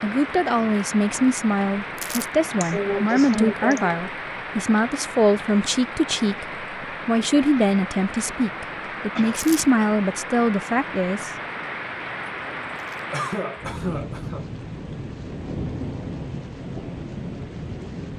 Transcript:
A group that always makes me smile is this one, Marmaduke Argyle. His mouth is full from cheek to cheek. Why should he then attempt to speak? It makes me smile, but still the fact is...